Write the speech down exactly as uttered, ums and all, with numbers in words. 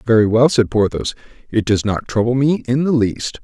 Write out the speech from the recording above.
"Very well," said Porthos. "It does not trouble me in the least."